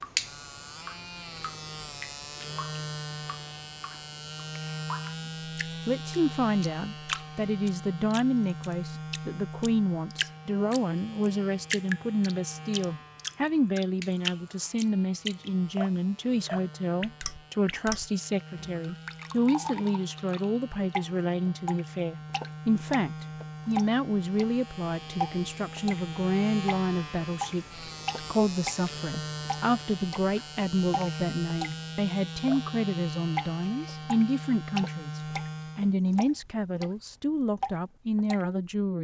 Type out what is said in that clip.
Lets him find out that it is the diamond necklace that the Queen wants. De Rohan was arrested and put in the Bastille, having barely been able to send a message in German to his hotel to a trusty secretary, who instantly destroyed all the papers relating to the affair. In fact, the amount was really applied to the construction of a grand line of battleship called the Suffren, after the great admiral of that name. They had 10 creditors on the diamonds in different countries, and an immense capital still locked up in their other jewellery.